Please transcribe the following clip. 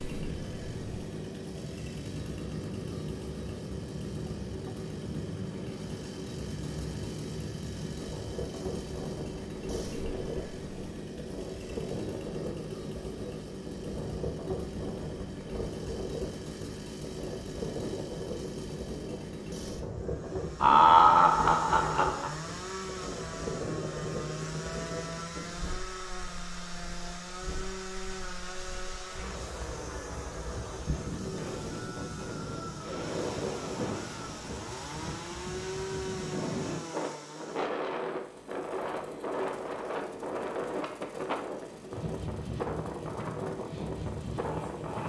(no speech)